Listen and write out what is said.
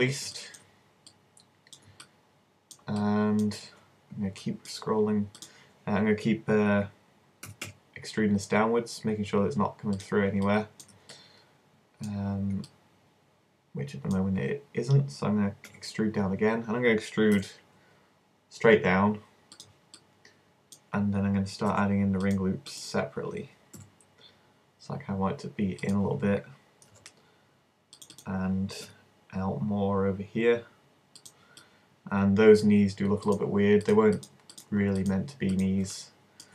Waste. And I'm going to keep scrolling. I'm going to keep extruding this downwards, making sure that it's not coming through anywhere. Which at the moment it isn't, so I'm going to extrude down again, and I'm going to extrude straight down, and then I'm going to start adding in the ring loops separately. So I kind of want it to be in a little bit and out more over here, and those knees do look a little bit weird. They weren't really meant to be knees.